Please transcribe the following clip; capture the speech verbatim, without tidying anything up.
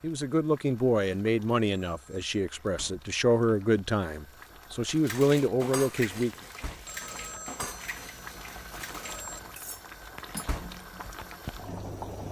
He was a good-looking boy and made money enough, as she expressed it, to show her a good time, so she was willing to overlook his weakness.